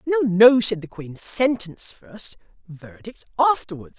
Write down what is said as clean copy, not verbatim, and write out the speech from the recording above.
"No, no," said the Queen. "Sentence first, verdict afterwards."